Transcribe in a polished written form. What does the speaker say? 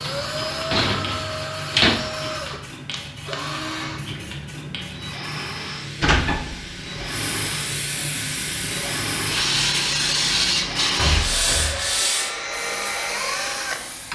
(no speech)